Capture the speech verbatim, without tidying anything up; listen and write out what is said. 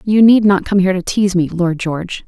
You need not come here to tease me, Lord George.